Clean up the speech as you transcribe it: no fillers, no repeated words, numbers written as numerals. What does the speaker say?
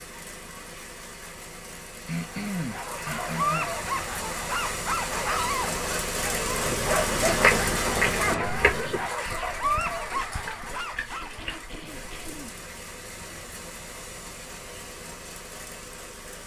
(no speech)